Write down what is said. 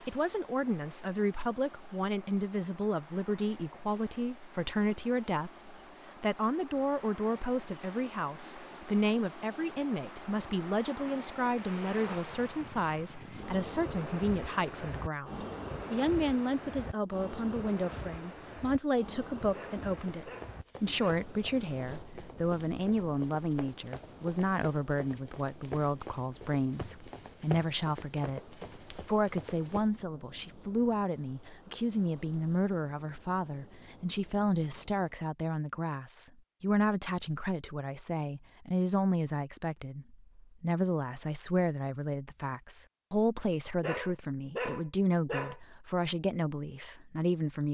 It was an ordinance of the Republic, one and indivisible, of liberty, equality, fraternity, or death, that on the door or doorpost of every house the name of every inmate must be legibly inscribed in letters of a certain size at a certain convenient height from the ground. The young man leant with his elbow upon the window frame. Montalais took a book and opened it. In short, Richard Hare, though of an amiable and loving nature, was not overburdened with what the world calls brains. I never shall forget it. Before I could say one syllable, she flew out at me, accusing me of being the murderer of her father, and she fell into hysterics out there on the grass. You are not attaching credit to what I say, and it is only as I expected. Nevertheless, I swear that I have related the facts. The whole place heard the truth from me. It would do no good, for I should get no belief, not even from you.